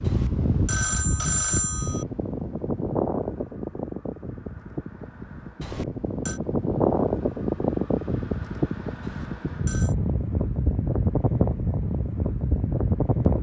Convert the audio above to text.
(no speech)